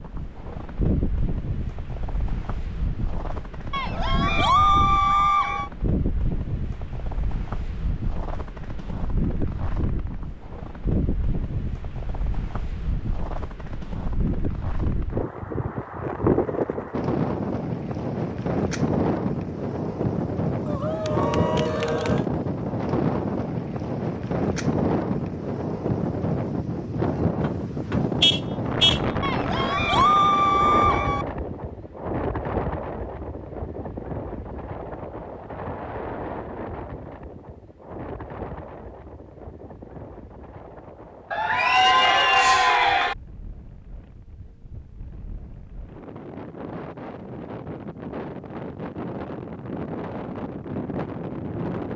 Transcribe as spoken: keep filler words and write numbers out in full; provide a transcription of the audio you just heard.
(no speech)